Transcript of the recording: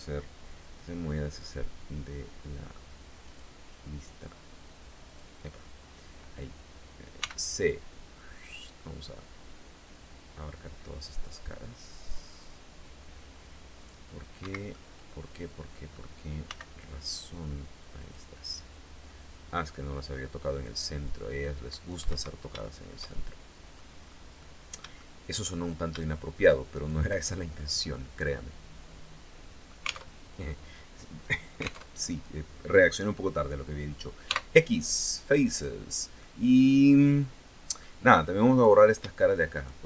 me voy a deshacer de la lista. Ahí. C. Vamos a abarcar todas estas caras. ¿Por qué razón? Ahí estás. Ah, es que no las había tocado en el centro. A ellas les gusta ser tocadas en el centro. Eso sonó un tanto inapropiado, pero no era esa la intención, créame. Sí, reaccioné un poco tarde a lo que había dicho. X, faces. Y nada, también vamos a borrar estas caras de acá.